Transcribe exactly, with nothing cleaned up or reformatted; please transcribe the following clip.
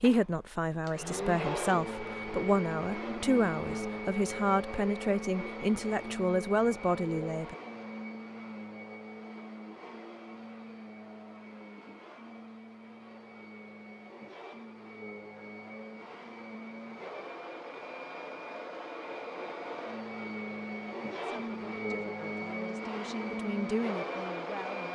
He had not five hours to spare himself, but one hour, two hours, of his hard, penetrating, intellectual as well as bodily labour. Between doing it